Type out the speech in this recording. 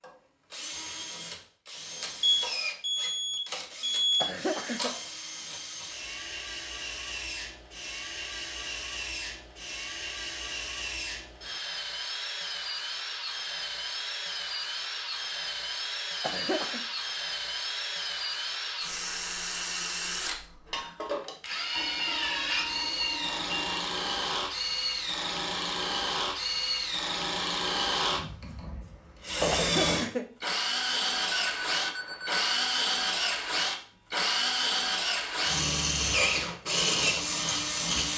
(no speech)